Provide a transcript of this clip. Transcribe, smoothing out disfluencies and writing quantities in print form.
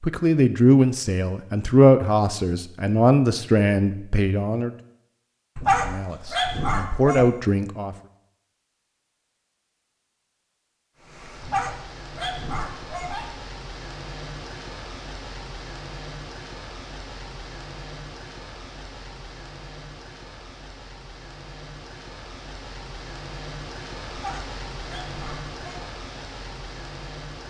Quickly they drew in sail, and threw out hawsers, and on the strand paid honour to Alice, and poured out drink offered.